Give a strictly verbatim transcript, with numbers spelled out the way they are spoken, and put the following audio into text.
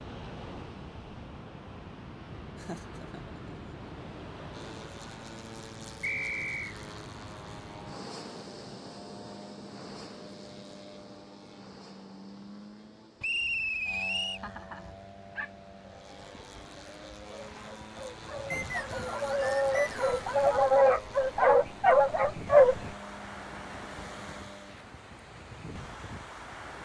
(no speech)